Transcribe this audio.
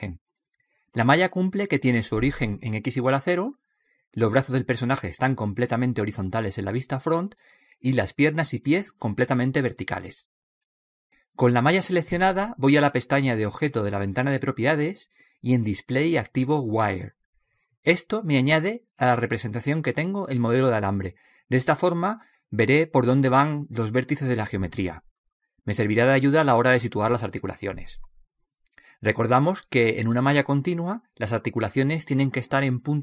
La malla cumple que tiene su origen en x igual a 0, los brazos del personaje están completamente horizontales en la vista front y las piernas y pies completamente verticales. Con la malla seleccionada voy a la pestaña de objeto de la ventana de propiedades y en display activo wire. Esto me añade a la representación que tengo el modelo de alambre. De esta forma veré por dónde van los vértices de la geometría. Me servirá de ayuda a la hora de situar las articulaciones. Recordamos que en una malla continua las articulaciones tienen que estar en punto